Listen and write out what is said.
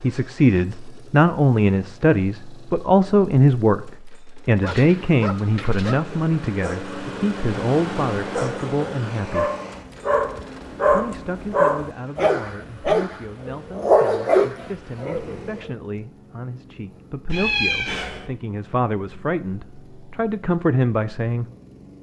He succeeded not only in his studies, but also in his work, and a day came when he put enough money together to keep his old father comfortable and happy. When he stuck his nose out of the water, and Pinocchio knelt on the sand and kissed him most affectionately on his cheek. But Pinocchio, thinking his father was frightened, tried to comfort him by saying,